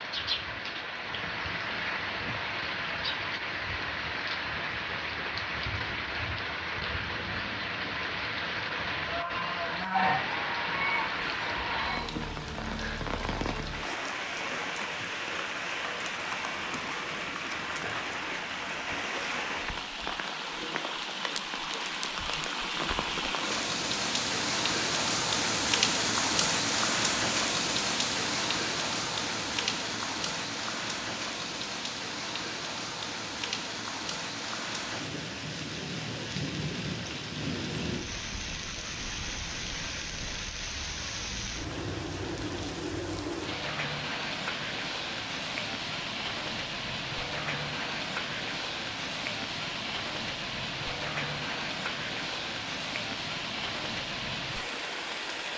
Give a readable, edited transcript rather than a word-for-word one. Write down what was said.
(no speech)